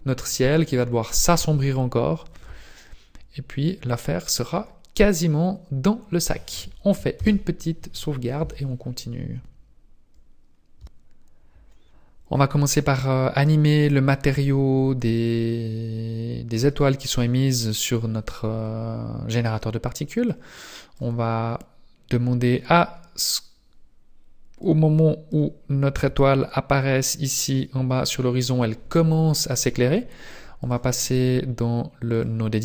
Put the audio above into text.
notre ciel qui va devoir s'assombrir encore. Et puis l'affaire sera quasiment dans le sac. On fait une petite sauvegarde et on continue. On va commencer par animer le matériau des étoiles qui sont émises sur notre générateur de particules. On va demander au moment où notre étoile apparaît ici en bas sur l'horizon, elle commence à s'éclairer. On va passer dans le node